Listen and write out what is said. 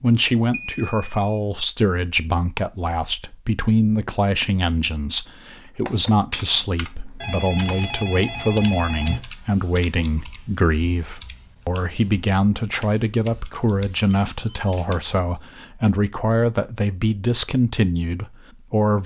When she went to her foul steerage bunk at last, between the clashing engines, it was not to sleep, but only to wait for the morning, and waiting, grieve. Or he began to try to get up courage enough to tell her so, and require that they be discontinued, or